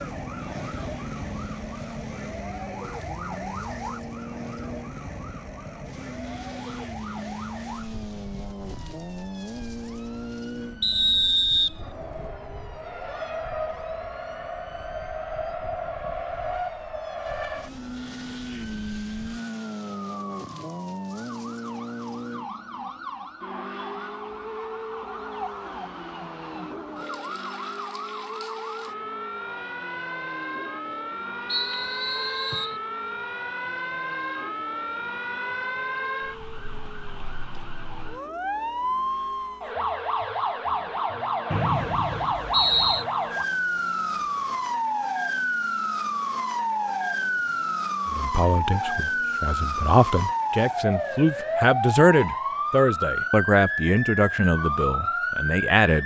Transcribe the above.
Politics which hasn't been often. Jackson Fluth have deserted Thursday. Telegraphed the introduction of the bill, and they added